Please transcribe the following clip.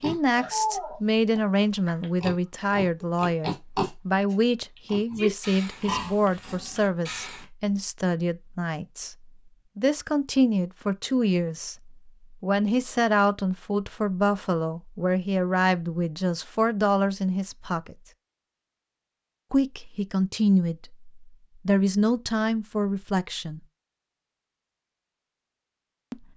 He next made an arrangement with a retired lawyer, by which he received his board for service and study at nights. This continued for 2 years, when he set out on foot for Buffalo, where he arrived with just $4 in his pocket. "Quick," he continued, "there is no time for reflection.